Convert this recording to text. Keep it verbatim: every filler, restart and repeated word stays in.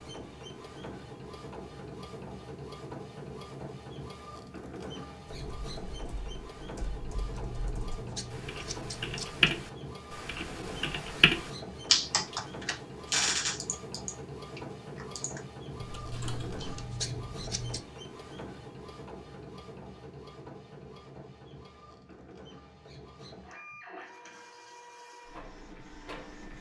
(no speech)